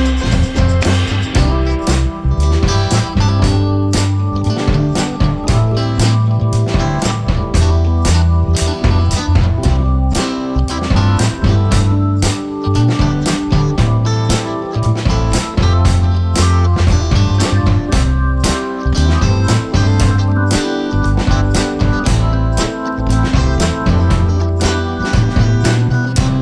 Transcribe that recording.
(no speech)